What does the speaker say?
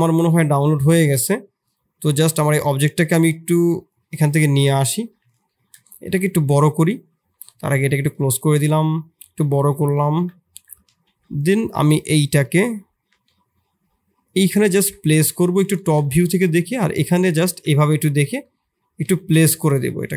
আমার মনে হয় ডাউনলোড হয়ে গেছে। তো জাস্ট আমার এই অবজেক্টটাকে আমি একটু এখান থেকে নিয়ে আসি, এটাকে একটু বড় করি। তার আগে এটাকে একটু ক্লোজ করে দিলাম, একটু বড় করলাম। দেন আমি এইটাকে এইখানে জাস্ট প্লেস করব একটু টপ ভিউ থেকে দেখে, আর এখানে জাস্ট এভাবে একটু দেখে একটু প্লেস করে দেবো এটা।